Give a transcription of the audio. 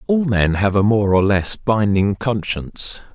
All men have a more or less binding conscience.